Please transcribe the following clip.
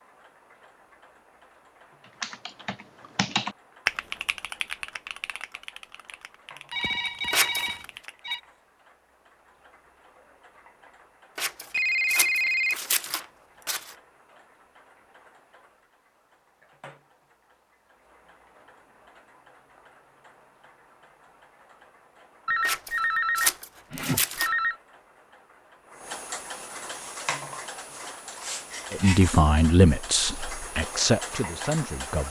Defined limits, except to the central government.